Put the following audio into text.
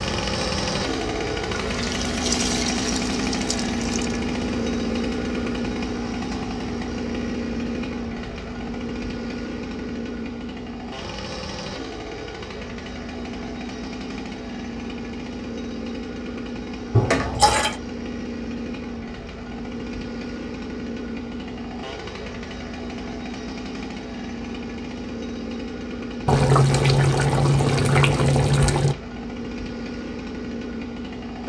(no speech)